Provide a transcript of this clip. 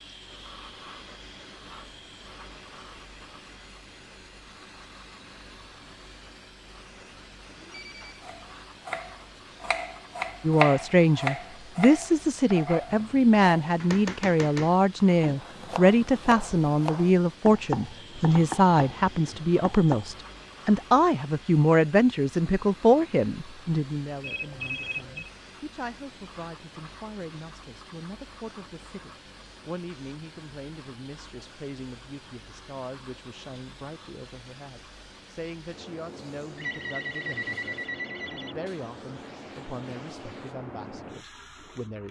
You are a stranger. This is the city where every man had need carry a large nail, ready to fasten on the wheel of fortune when his side happens to be uppermost. And I have a few more adventures in pickle for him, continued Nella in an undertone, which I hope will drive his inquiring nostrils to another quarter of the city. One evening he complained of his mistress praising the beauty of the stars which were shining brightly over her head, saying that she ought to know who could not give them to her. Very often, upon their respective ambassadors, when there is